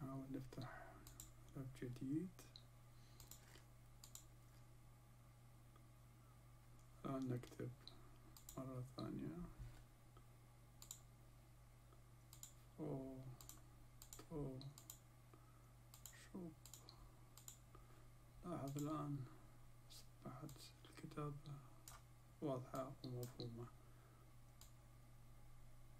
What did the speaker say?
نحاول نفتح ملف جديد. الآن نكتب مرة ثانية فوتوشوب. لاحظ الآن أصبحت الكتابة واضحة ومفهومة.